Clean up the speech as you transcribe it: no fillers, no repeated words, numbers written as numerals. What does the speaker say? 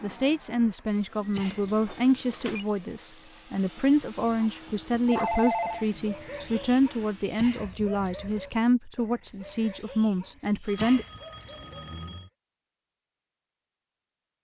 The States and the Spanish government were both anxious to avoid this, and the Prince of Orange, who steadily opposed the treaty, returned towards the end of July to his camp to watch the siege of Mons and prevent